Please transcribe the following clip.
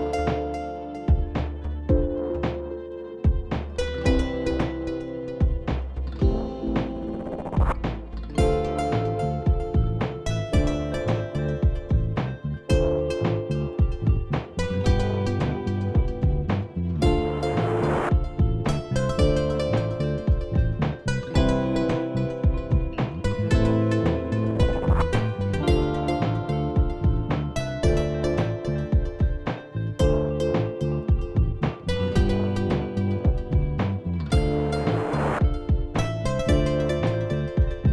(no speech)